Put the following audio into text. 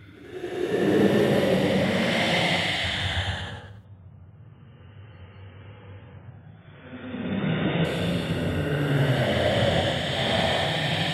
(no speech)